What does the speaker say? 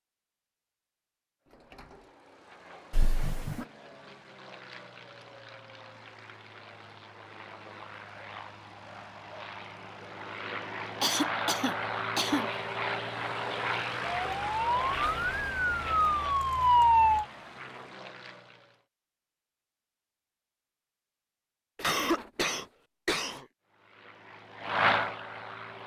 (no speech)